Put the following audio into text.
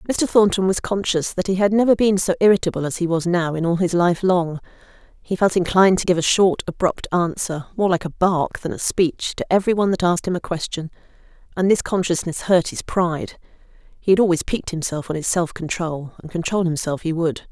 Mr. Thornton was conscious that he had never been so irritable as he was now in all his life long. He felt inclined to give a short, abrupt answer, more like a bark than a speech, to everyone that asked him a question, and this consciousness hurt his pride. He had always piqued himself on his self-control, and control himself he would.